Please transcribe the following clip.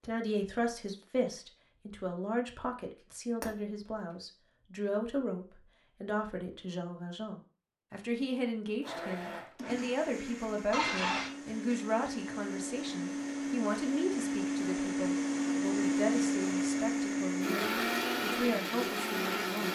Thénardier thrust his fist into a large pocket concealed under his blouse, drew out a rope, and offered it to Jean Valjean. After he had engaged him and the other people about him in Gujarati conversation, he wanted me to speak to the people about the devastating spectacle which we are helplessly looking on.